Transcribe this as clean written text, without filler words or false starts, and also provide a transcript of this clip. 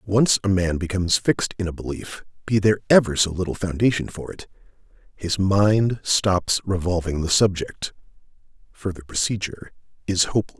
Once a man becomes fixed in a belief, be there ever so little foundation for it, his mind stops revolving the subject. Further procedure is hopeless.